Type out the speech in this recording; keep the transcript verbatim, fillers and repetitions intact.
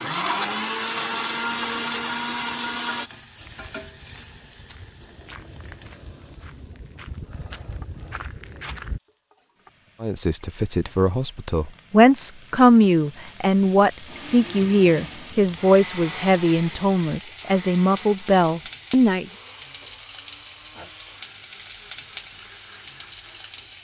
Is to fitted for a hospital. Whence come you, and what seek you here? His voice was heavy and toneless as a muffled bell. Night.